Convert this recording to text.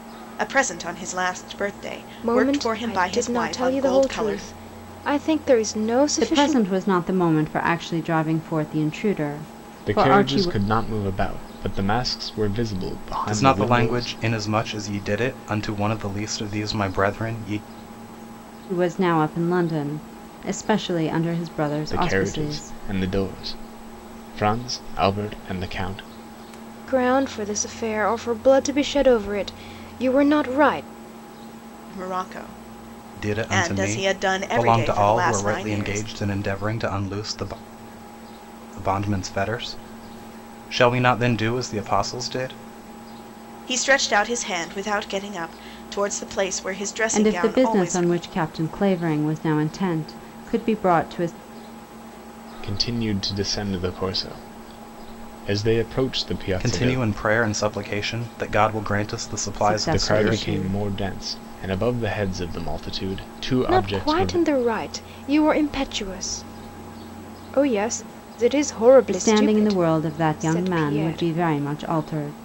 A present on his last birthday, worked for him by his wife on gold colors. I think there is no sufficient... The present was not the moment for actually driving forth the intruder. The carriages could not move about, but the masks were visible behind the windows. Is not the language, inasmuch as ye did it unto one of the least of these my brethren, ye... He was now up in London, especially under his brother's auspices. The carriages and the doors. Franz, Albert, and the Count. Ground for this affair, or for blood to be shed over it. You were not right. Morocco. Did it unto me, as he had done every day for the last 9 years. Belong to all who are rightly engaged in endeavoring to unloose the bondman's fetters? Shall we not then do as the apostles did? He stretched out his hand without getting up, towards the place where his dressing gown always... And if the business on which Captain Clavering was now intent could be brought to a... Continued to descend the Corso. As they approached the Piazza... Continue in prayer and supplication that God will grant us the supplies of the crowd became more dense, and above the heads of the multitude, two objects were... Not quite in the right. You are impetuous. Oh yes, it is horribly stupid. The standing in the world of that young man would be very much altered.